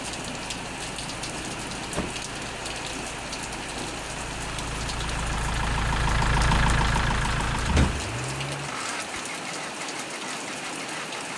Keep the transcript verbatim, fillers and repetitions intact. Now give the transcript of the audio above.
(no speech)